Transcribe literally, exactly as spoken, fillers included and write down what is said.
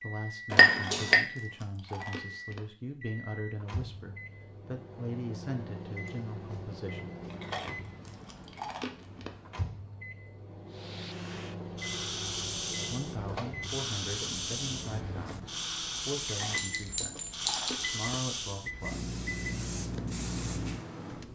The last note in tribute to the charms of Missus Sliderskew being uttered in a whisper, but the lady assented to the general composition. One thousand four hundred and seventy-five pounds, four shillings and two pence. Tomorrow at twelve o'clock.